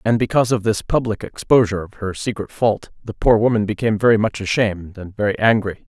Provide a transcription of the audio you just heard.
and because of this public exposure of her secret fault, the poor woman became very much ashamed and very angry.